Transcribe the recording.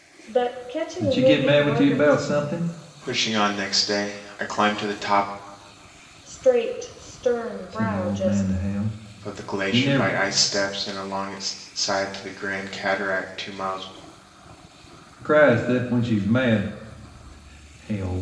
But catching Did you get mad with you about something? Pushing on next day, I climbed to the top. Straight, stern brow just of the glacier by ice steps and along its side to the Grand Cataract 2 miles. Cries that when she's mad. Hell.